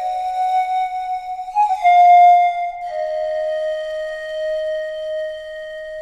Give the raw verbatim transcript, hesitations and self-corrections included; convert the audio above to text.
(no speech)